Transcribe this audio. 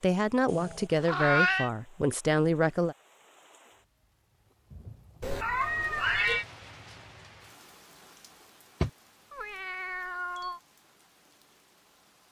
They had not walked together very far when Stanley recollected.